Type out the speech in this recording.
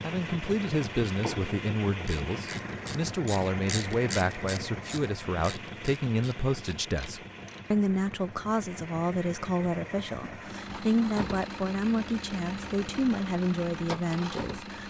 Having completed his business with the inward bills, Mr. Waller made his way back by a circuitous route, taking in the postage desk. The natural causes of all that is called artificial, think that but for an unlucky chance they too might have enjoyed the advantages